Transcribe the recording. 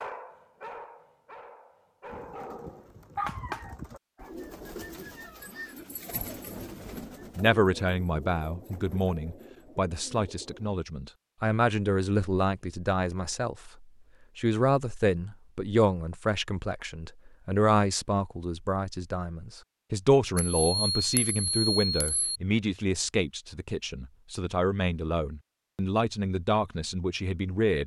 Never returning my bow and good morning by the slightest acknowledgement. I imagined her as little likely to die as myself. She was rather thin, but young and fresh-complexioned, and her eyes sparkled as bright as diamonds. His daughter-in-law, on perceiving him through the window, immediately escaped to the kitchen, so that I remained alone. Enlightening the darkness in which he had been reared